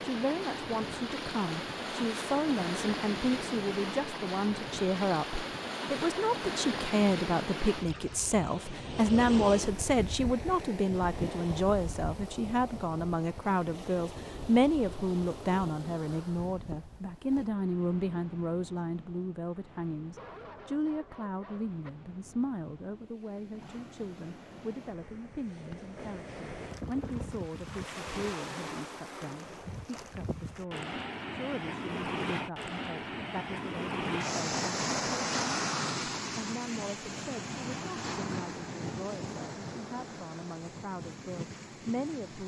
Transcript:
She very much wants you to come. She is so lonesome and thinks you will be just the one to cheer her up. It was not that she cared about the picnic itself. As Nan Wallace had said, she would not have been likely to enjoy herself if she had gone among a crowd of girls, many of whom looked down on her and ignored her. Back in the dining room behind the rose-lined blue velvet hangings, Julia Cloud lingered and smiled over the way her two children were developing opinions and character. When she saw that his superior had been cut down, she took up the story. Surely she wanted to look up and hope that was the way to be so. As Nan Wallace had said, she would not have been likely to enjoy herself if she had gone among a crowd of girls, many of whom